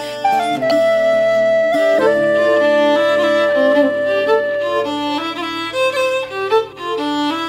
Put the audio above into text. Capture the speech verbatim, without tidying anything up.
(no speech)